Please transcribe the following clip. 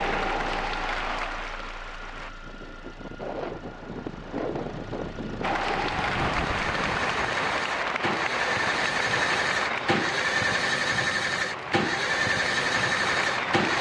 (no speech)